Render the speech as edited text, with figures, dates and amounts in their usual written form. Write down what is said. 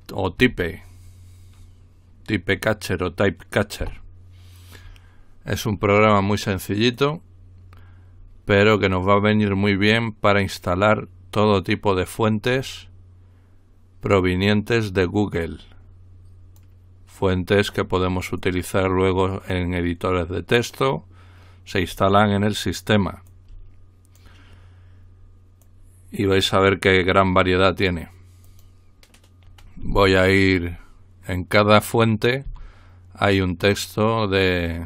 o type catcher o type catcher. Es un programa muy sencillito, pero que nos va a venir muy bien para instalar todo tipo de fuentes provenientes de Google. Fuentes que podemos utilizar luego en editores de texto, se instalan en el sistema. Y vais a ver qué gran variedad tiene. Voy a ir en cada fuente, hay un texto de